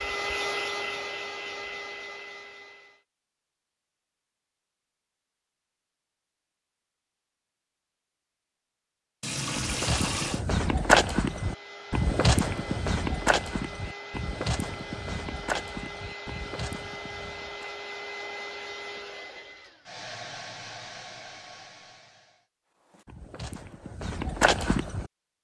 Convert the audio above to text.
(no speech)